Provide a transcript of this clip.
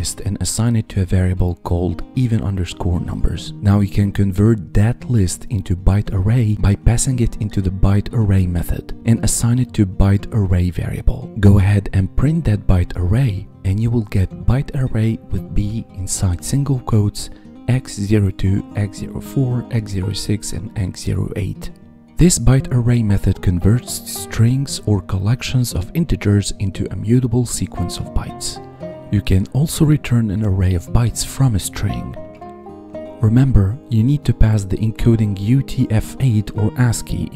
and assign it to a variable called even_numbers. Now you can convert that list into byte array by passing it into the byte array method and assign it to byte array variable. Go ahead and print that byte array and you will get byte array with b inside single quotes x02, x04, x06 and x08. This byte array method converts strings or collections of integers into a mutable sequence of bytes. You can also return an array of bytes from a string. Remember, you need to pass the encoding UTF-8 or ASCII